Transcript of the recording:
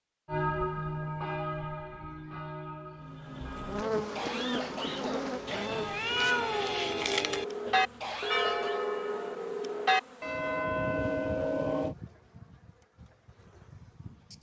(no speech)